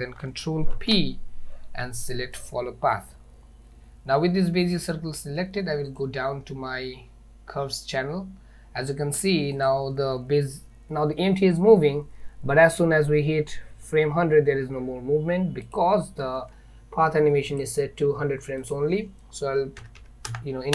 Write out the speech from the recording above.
then Control P and select follow path. Now with this Bezier circle selected, I will go down to my curves channel. As you can see, now the EMT is moving, but as soon as we hit frame 100 there is no more movement because the path animation is set to 100 frames only. So I'll